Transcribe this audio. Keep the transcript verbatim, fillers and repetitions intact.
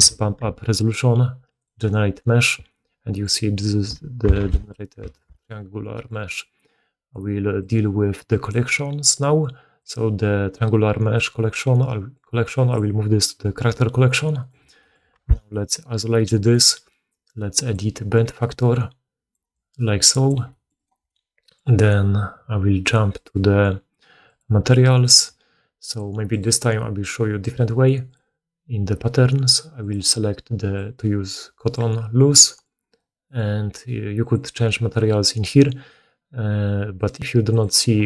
pump up resolution, generate mesh, and you see this is the generated triangular mesh. I will deal with the collections now. So the triangular mesh collection, I, collection, I will move this to the character collection. Now let's isolate this. Let's edit bend factor like so. Then I will jump to the materials. So maybe this time I will show you a different way. In the patterns, I will select the to use cotton loose, and you could change materials in here. Uh, but if you do not see